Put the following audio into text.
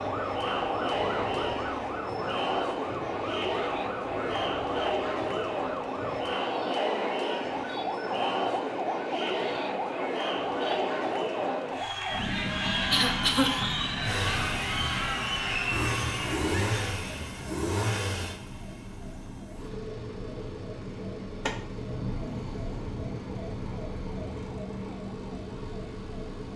(no speech)